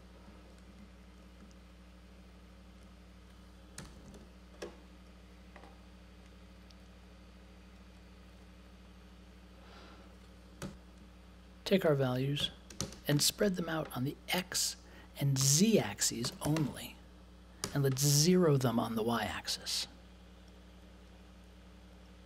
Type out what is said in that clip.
Take our values and spread them out on the x and z axes only, and let's zero them on the y axis.